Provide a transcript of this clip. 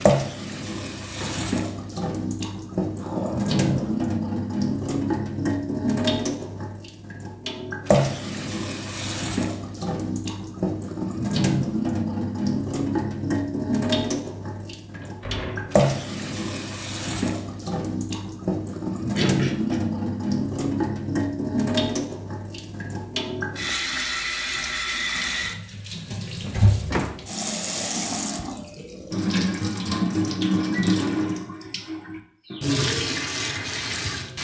(no speech)